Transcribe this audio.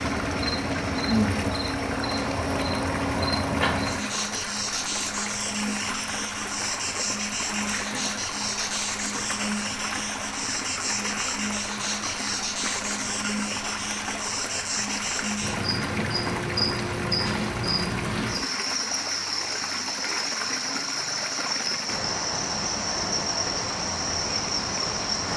(no speech)